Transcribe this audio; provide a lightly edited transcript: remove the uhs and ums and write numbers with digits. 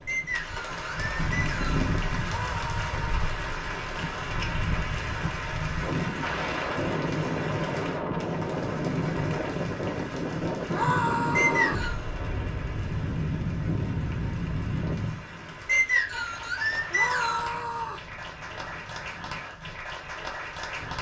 (no speech)